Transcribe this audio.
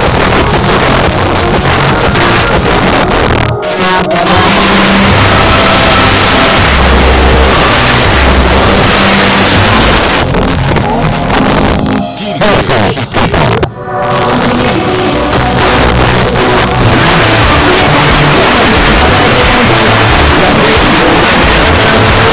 (no speech)